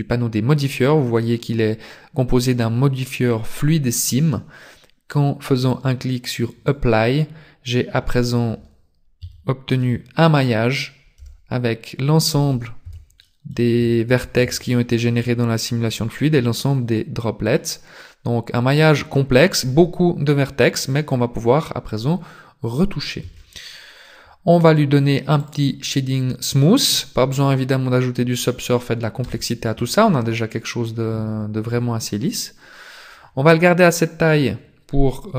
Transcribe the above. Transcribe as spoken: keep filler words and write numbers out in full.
du panneau des modifieurs, vous voyez qu'il est composé d'un modifieur fluide sim. Qu'en faisant un clic sur Apply, j'ai à présent obtenu un maillage avec l'ensemble des vertex qui ont été générés dans la simulation de fluide et l'ensemble des droplets. Donc un maillage complexe, beaucoup de vertex, mais qu'on va pouvoir à présent retoucher. On va lui donner un petit shading smooth. Pas besoin évidemment d'ajouter du subsurf et de la complexité à tout ça. On a déjà quelque chose de, de vraiment assez lisse. On va le garder à cette taille pour